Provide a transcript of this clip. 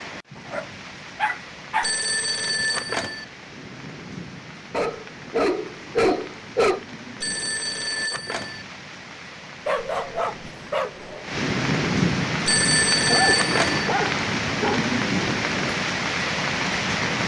(no speech)